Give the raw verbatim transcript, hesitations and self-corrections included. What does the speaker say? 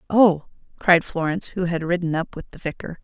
"Oh," cried Florence, who had ridden up with the vicar.